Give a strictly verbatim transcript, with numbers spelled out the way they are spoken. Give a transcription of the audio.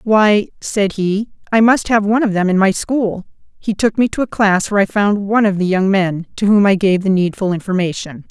"Why," said he, "I must have one of them in my school." He took me to a class where I found one of the young men, to whom I gave the needful information.